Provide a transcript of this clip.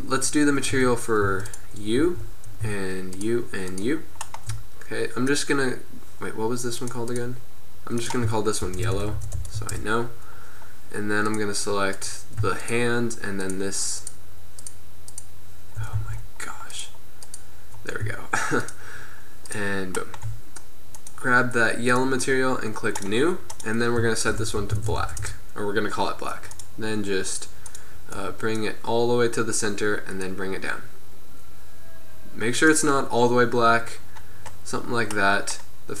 Let's do the material for U and U and U. Okay, I'm just gonna, wait, what was this one called again? I'm just gonna call this one yellow, so I know. And then I'm gonna select the hand and then this, oh my gosh, there we go. And boom. Grab that yellow material and click new, and then we're gonna set this one to black, or we're gonna call it black. Then just bring it all the way to the center and then bring it down. Make sure it's not all the way black, something like that. The